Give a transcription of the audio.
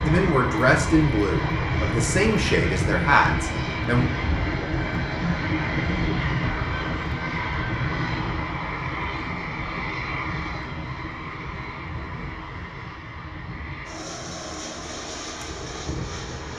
The men were dressed in blue, of the same shade as their hats, and